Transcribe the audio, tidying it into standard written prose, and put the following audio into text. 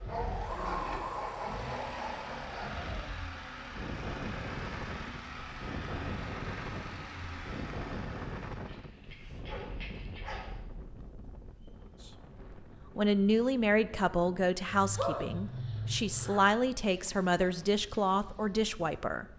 When a newly married couple go to housekeeping, she slyly takes her mother's dishcloth or dish wiper